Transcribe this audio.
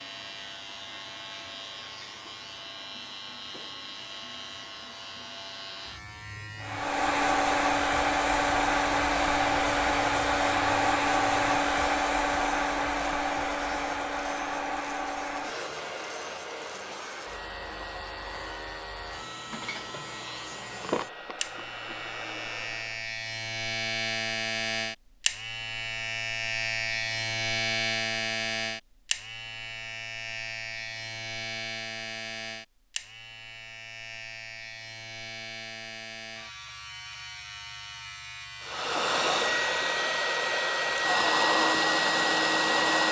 (no speech)